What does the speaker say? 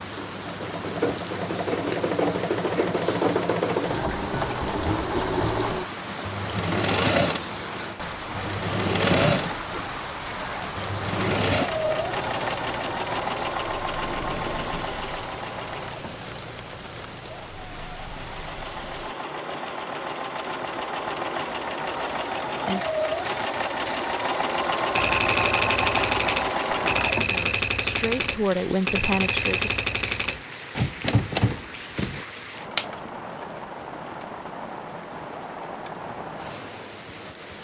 Straight toward it went the panic stricken.